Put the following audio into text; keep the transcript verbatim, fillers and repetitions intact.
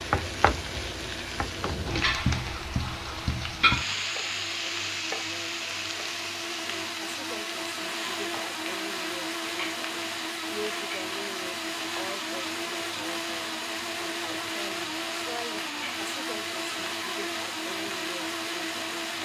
(no speech)